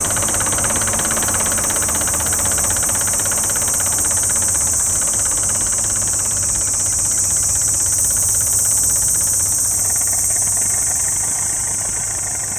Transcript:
(no speech)